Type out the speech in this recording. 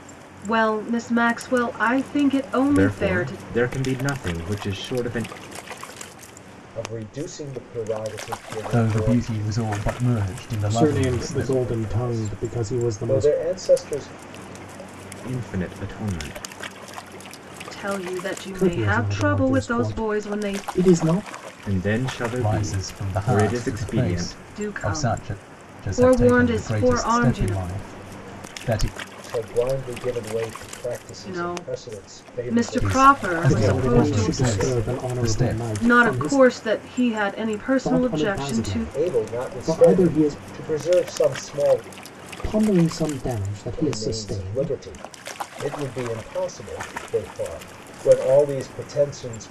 Well, Miss Maxwell, I think it only fair to... There can be nothing which is short of reducing the prerogative... Though the beauty was all but merged in the loveliness was golden-tongued because he was the most... their ancestors... Infinite atonement. Tell you that you may have trouble with those boys when they... It is not. And then shall there be, from the heart where it is expedient, do come. Of such as forewarned is forearmed you. That it so blindly given way to practices and precedents. Mr. Cropper was supposed to serve an honorable knight. Not, of course, that he had any personal objection to... Able, notwithstanding, he is to preserve some small... Pondering some damage that he has sustained. Liberty. It would be impossible, so far, when all these pretensions